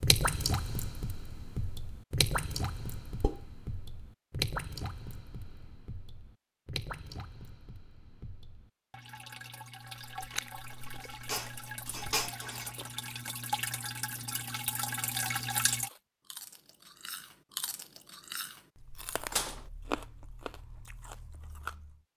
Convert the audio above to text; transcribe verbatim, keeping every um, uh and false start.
(no speech)